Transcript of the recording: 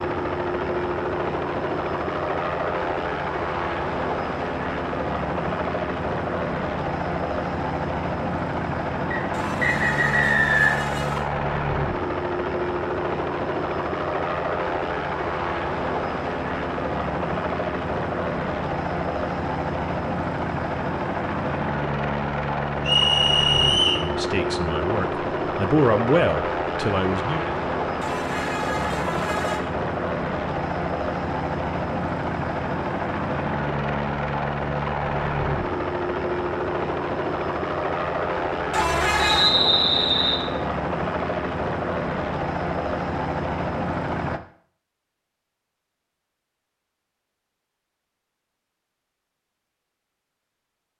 Mistakes in my work. I bore up well till I was new.